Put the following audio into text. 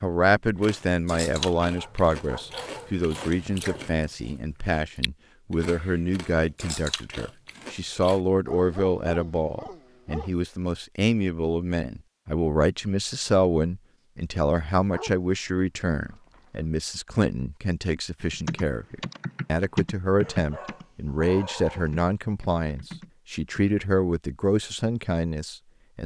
How rapid was then my Evelina's progress through those regions of fancy and passion whither her new guide conducted her. She saw Lord Orville at a ball, and he was the most amiable of men. I will write to Mrs. Selwyn and tell her how much I wish your return, and Mrs. Clinton can take sufficient care of you. Adequate to her attempt, enraged at her non-compliance, she treated her with the grossest unkindness,